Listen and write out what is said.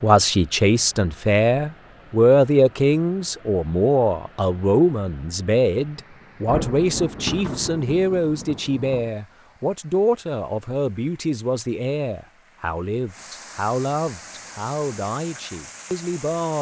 Was she chaste and fair? Worthy a king's, or more a Roman's bed? What race of chiefs and heroes did she bear? What daughter of her beauties was the heir? How lived, how loved, how died she? Barred